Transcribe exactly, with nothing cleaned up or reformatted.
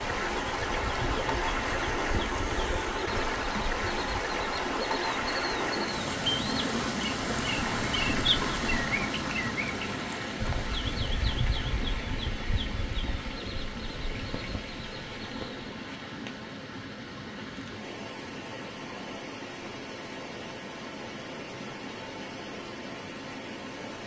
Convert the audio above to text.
(no speech)